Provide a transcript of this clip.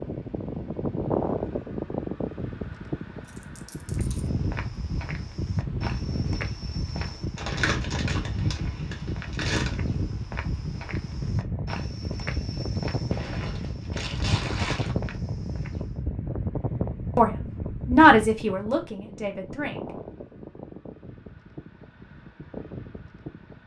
Or not as if he were looking at David Thring.